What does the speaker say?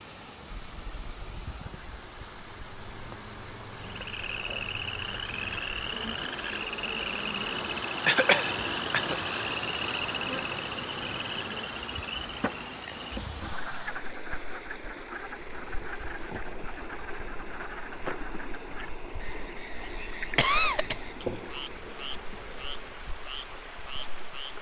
(no speech)